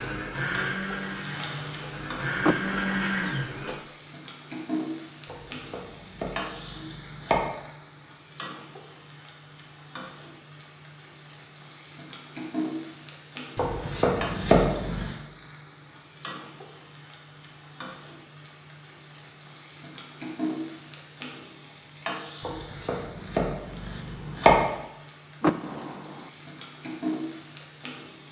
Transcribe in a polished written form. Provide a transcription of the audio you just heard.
(no speech)